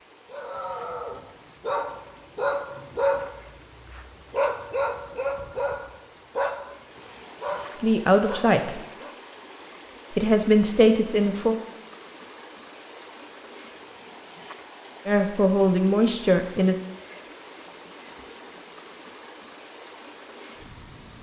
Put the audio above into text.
Be out of sight. It has been stated in the for holding moisture in it.